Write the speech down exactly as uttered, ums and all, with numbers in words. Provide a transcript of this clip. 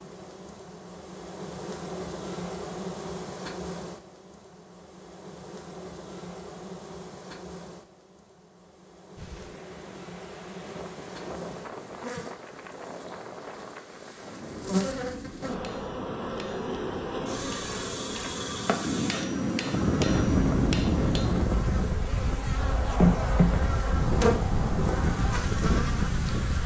(no speech)